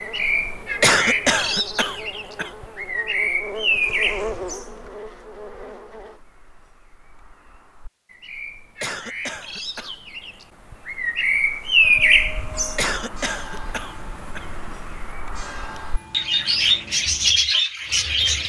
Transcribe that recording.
(no speech)